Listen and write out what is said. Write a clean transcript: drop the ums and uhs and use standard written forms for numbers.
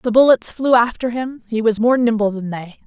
The bullets flew after him. He was more nimble than they.